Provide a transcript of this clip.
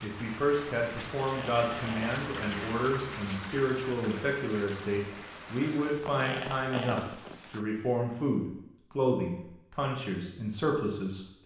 If we first had performed God's command and orders in the spiritual and secular estate, we would find time enough to reform food, clothing, tonsures, and surplices.